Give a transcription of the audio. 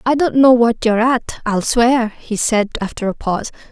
"I don't know what you're at, I'll swear," he said after a pause.